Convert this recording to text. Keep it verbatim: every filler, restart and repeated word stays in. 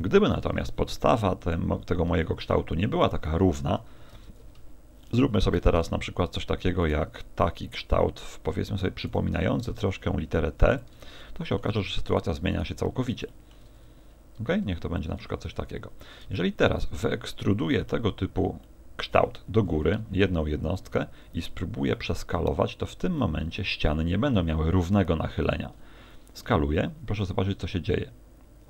Gdyby natomiast podstawa tego mojego kształtu nie była taka równa, zróbmy sobie teraz na przykład coś takiego jak taki kształt, powiedzmy sobie przypominający troszkę literę T, to się okaże, że sytuacja zmienia się całkowicie. Ok? Niech to będzie na przykład coś takiego. Jeżeli teraz wyekstruduję tego typu kształt do góry, jedną jednostkę i spróbuję przeskalować, to w tym momencie ściany nie będą miały równego nachylenia. Skaluję, proszę zobaczyć, co się dzieje.